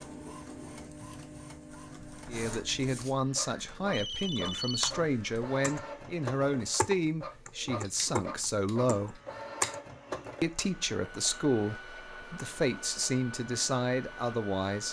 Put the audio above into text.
that she had won such high opinion from a stranger when, in her own esteem, she had sunk so low. A teacher at the school, the fates seemed to decide otherwise.